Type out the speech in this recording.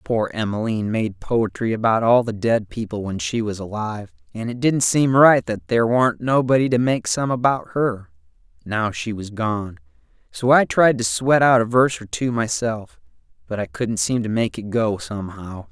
Poor Emmeline made poetry about all the dead people when she was alive, and it didn't seem right that there weren't nobody to make some about her. Now she was gone. So I tried to sweat out a verse or two myself, but I couldn't seem to make it go somehow.